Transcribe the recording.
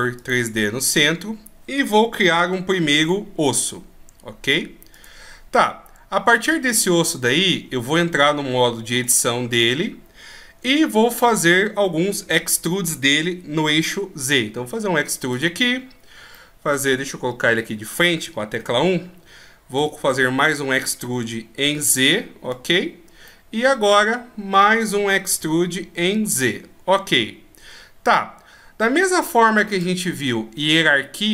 3D no centro e vou criar um primeiro osso, ok? Tá, a partir desse osso daí, eu vou entrar no modo de edição dele e vou fazer alguns extrudes dele no eixo Z. Então, vou fazer um extrude aqui, deixa eu colocar ele aqui de frente com a tecla 1, vou fazer mais um extrude em Z, ok? E agora, mais um extrude em Z, ok? Tá. Da mesma forma que a gente viu hierarquia